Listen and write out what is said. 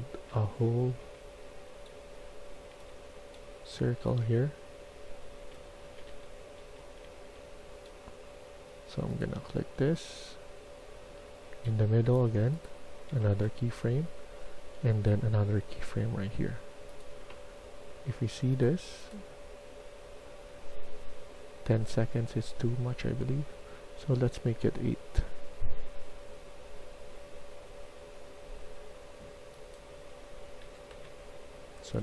a whole circle here. So I'm gonna click this in the middle again, another keyframe, and then another keyframe right here. If you see this, 10 seconds is too much, I believe, so let's make it 8.